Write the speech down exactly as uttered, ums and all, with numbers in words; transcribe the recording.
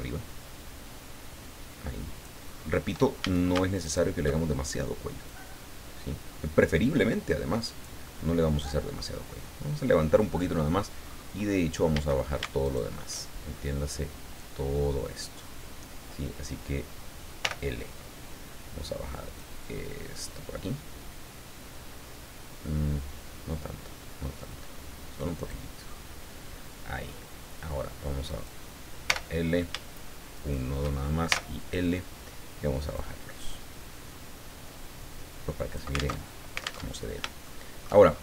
arriba. Ahí. Repito, no es necesario que le hagamos demasiado cuello, ¿sí? Preferiblemente, además, no le vamos a hacer demasiado cuello. Vamos a levantar un poquito nada más y de hecho vamos a bajar todo lo demás. Entiéndase todo esto, ¿sí? Así que L. Vamos a bajar esto por aquí. Mm, no tanto, no tanto. Solo un poquito. Ahí. Ahora vamos a L. Un nodo nada más y L. Y vamos a bajarlos. Pues para que se miren cómo se ve. Ahora,